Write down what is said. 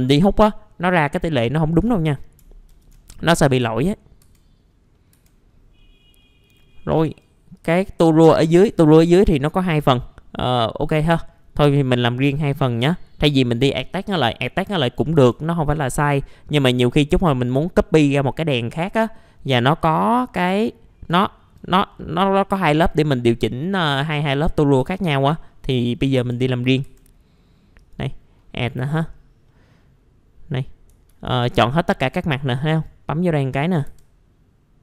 đi hút á, nó ra cái tỷ lệ nó không đúng đâu nha, nó sẽ bị lỗi á. Rồi cái tua rua ở dưới thì nó có 2 phần. Ok ha, thôi thì mình làm riêng 2 phần nhé. Thay vì mình đi attack nó lại cũng được, nó không phải là sai. Nhưng mà nhiều khi chút hồi mình muốn copy ra một cái đèn khác á, và nó có cái nó có 2 lớp để mình điều chỉnh hai lớp tua rua khác nhau á, thì bây giờ mình đi làm riêng. Đây, add nè ha. Này, chọn hết tất cả các mặt nè, thấy không? Bấm vô đây một cái nè.